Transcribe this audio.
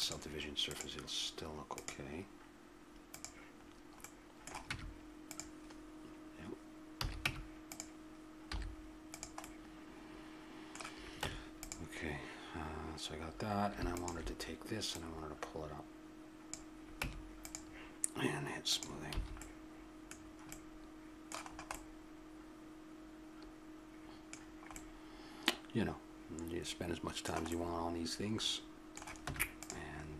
subdivision surface, it'll still look okay. Okay, so I got that, and I wanted to take this and I wanted to pull it up and hit smoothing. You know, you spend as much time as you want on these things, and